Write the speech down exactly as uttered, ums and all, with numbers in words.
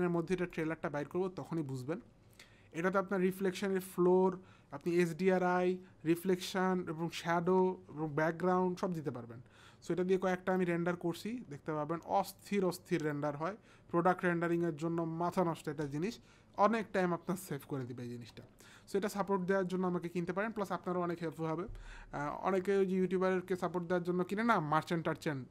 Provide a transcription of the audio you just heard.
এর মধ্যে এটা ট্রেলারটা বাইর করবো তখনই বুঝবেন। এটাতে আপনার রিফ্লেকশনের ফ্লোর, আপনি এসডিআরআই, রিফ্লেকশন এবং শ্যাডো এবং ব্যাকগ্রাউন্ড সব দিতে পারবেন। সো এটা দিয়ে কয়েকটা আমি রেন্ডার করছি, দেখতে পাবেন অস্থির অস্থির রেন্ডার হয়। প্রোডাক্ট রেন্ডারিংয়ের জন্য মাথা নষ্ট একটা জিনিস, অনেক টাইম আপনার সেভ করে দেবে এই জিনিসটা। সো এটা সাপোর্ট দেওয়ার জন্য আমাকে কিনতে পারেন, প্লাস আপনারও অনেক হেল্পফুল হবে। অনেকে ওই যে ইউটিউবারকে সাপোর্ট দেওয়ার জন্য কিনে না মার্চেন্ট টার্চেন্ট